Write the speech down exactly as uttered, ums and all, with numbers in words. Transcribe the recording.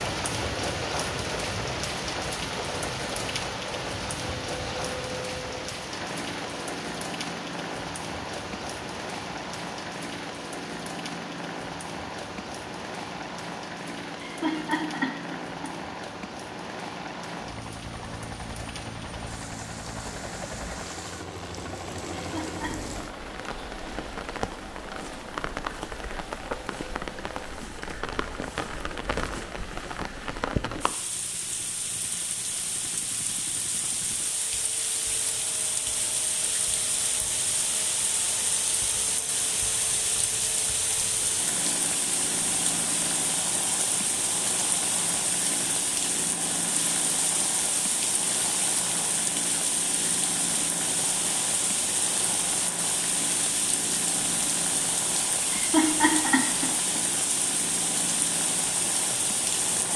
(no speech)